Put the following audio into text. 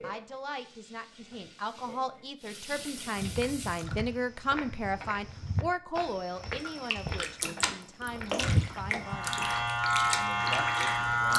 Tide Delight does not contain alcohol, ether, turpentine, benzene, vinegar, common paraffine, or coal oil, any one of which would in time ruin fine bars.